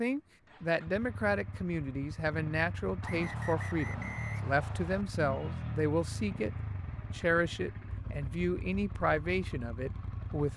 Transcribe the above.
think that democratic communities have a natural taste for freedom. Left to themselves, they will seek it, cherish it, and view any privation of it with